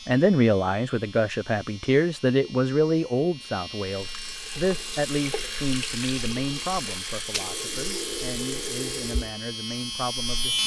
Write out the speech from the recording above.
and then realized with a gush of happy tears that it was really Old South Wales. This, at least, seems to me the main problem for philosophers, and is, in a manner, the main problem of this